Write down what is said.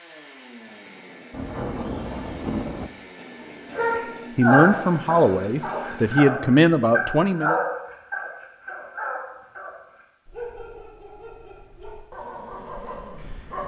He learned from Holloway that he had come in about 20 minutes.